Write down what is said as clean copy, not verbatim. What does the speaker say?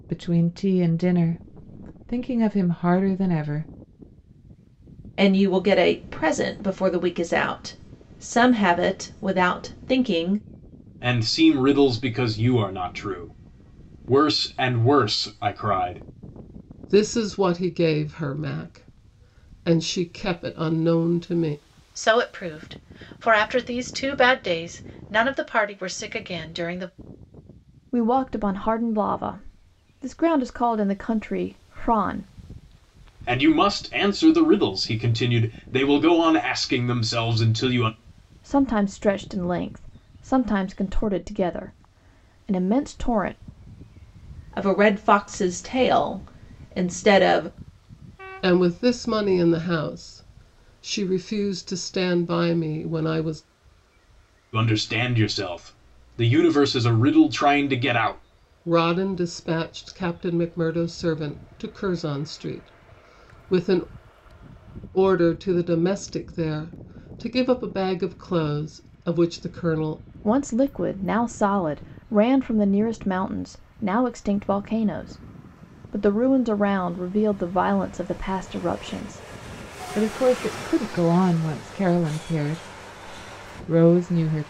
between tea and dinner, thinking of him harder than ever. And you will get a present before the week is out. Some have it without thinking, and seem riddles because you are not true. Worse and worse, I cried. This is what he gave her, Mac, and she kept it unknown to me. So it proved, for after these 2 bad days, none of the party were sick again during the... We walked upon hardened lava. This ground is called in the country Hran. And you must answer the riddles, he continued. They will go on asking themselves until you... Sometimes stretched in length, sometimes contorted together. An immense torrent of a red fox's tail instead of... And with this money in the house, she refused to stand by me when I was... Understand yourself. The universe is a riddle trying to get out. Rawdon dispatched Captain McMurdo's servant to Curzon Street with an order to the domestic there to give up a bag of clothes, of which the colonel, once liquid, now solid, ran from the nearest mountains, now extinct volcanoes. But the ruins around revealed the violence of the past eruptions. But of course it couldn't go on once Carolyn appeared. Rose knew her